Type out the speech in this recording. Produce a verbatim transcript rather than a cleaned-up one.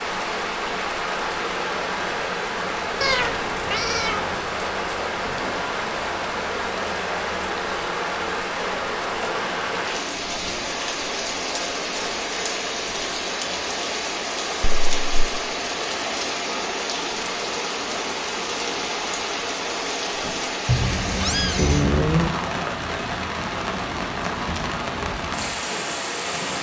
(no speech)